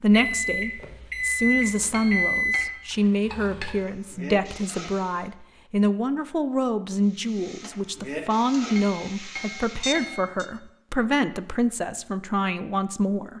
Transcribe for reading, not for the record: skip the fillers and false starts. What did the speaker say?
The next day, as soon as the sun rose, she made her appearance, decked as a bride, in the wonderful robes and jewels which the fond gnome had prepared for her, to prevent the princess from trying once more.